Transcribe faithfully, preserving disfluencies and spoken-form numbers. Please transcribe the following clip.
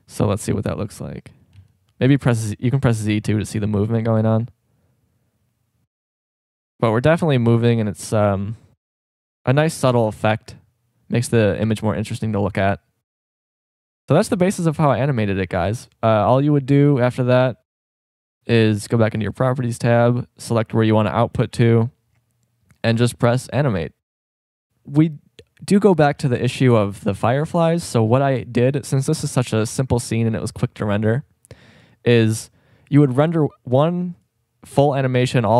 So let's see what that looks like. Maybe press, you can press Z two to see the movement going on. But we're definitely moving, and it's um, a nice subtle effect. Makes the image more interesting to look at. So that's the basis of how I animated it, guys. Uh, all you would do after that is go back into your Properties tab, select where you want to output to, and just press Animate. We do go back to the issue of the fireflies. So what I did, since this is such a simple scene and it was quick to render, is you would render one full animation all